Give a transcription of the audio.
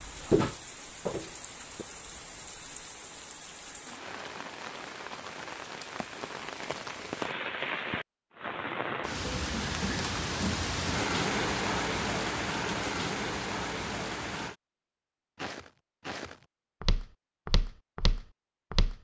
(no speech)